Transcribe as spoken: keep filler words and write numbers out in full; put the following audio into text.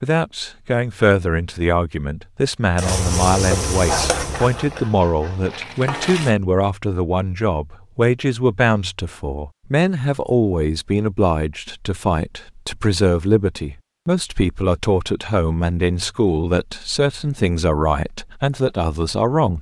Without going further into the argument, this man on the mile-end waste pointed the moral that when two men were after the one job, wages were bound to fall. Men have always been obliged to fight to preserve liberty. Most people are taught at home and in school that certain things are right and that others are wrong.